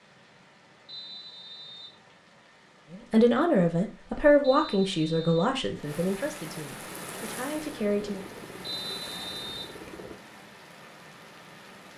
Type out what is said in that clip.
And in honor of it, a pair of walking shoes or galoshes have been entrusted to me, which I am to carry to